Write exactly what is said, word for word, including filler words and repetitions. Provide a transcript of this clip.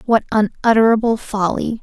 What unutterable folly!